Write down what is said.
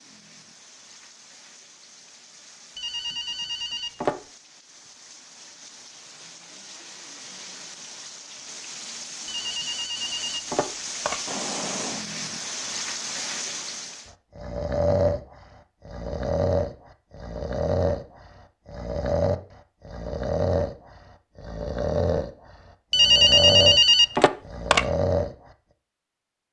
(no speech)